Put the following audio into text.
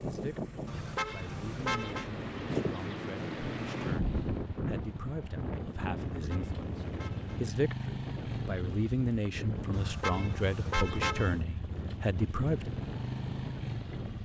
exit by leaving the nation with a strong threat of Polish tyranny had deprived him of half of his influence. His victory, by relieving the nation from a strong dread of Popish tyranny, had deprived him